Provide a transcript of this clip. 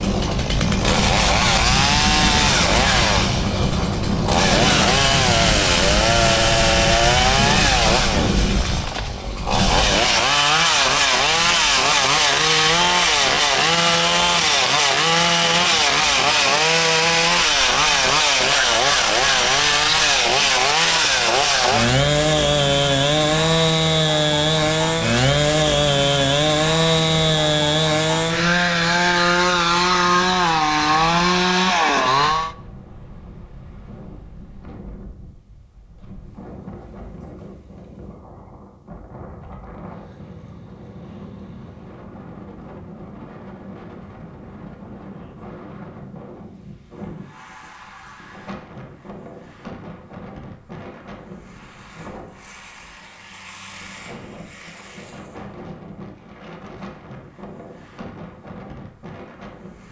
(no speech)